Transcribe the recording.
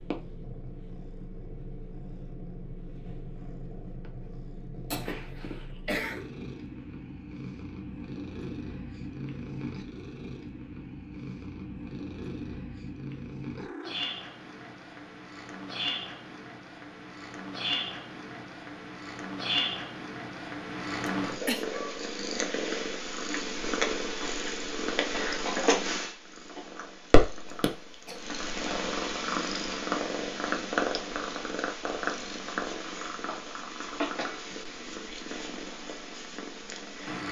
(no speech)